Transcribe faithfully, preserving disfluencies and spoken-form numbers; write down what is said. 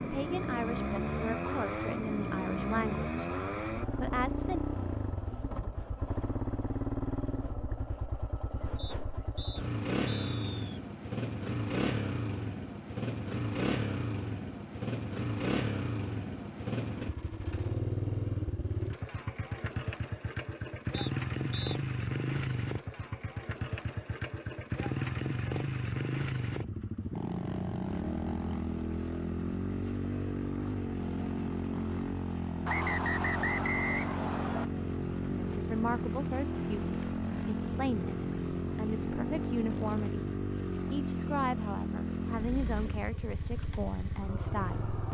Pagan Irish books were of course written in the Irish language, but as to the remarkable for its beauty, its plainness, and its perfect uniformity, each scribe, however, having his own characteristic form and style.